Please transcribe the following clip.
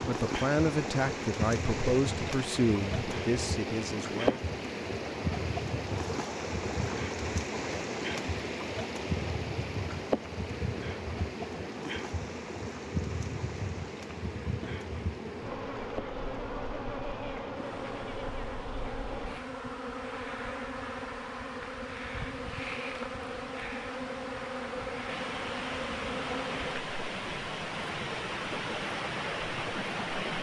But the plan of attack that I propose to pursue, this it is as well.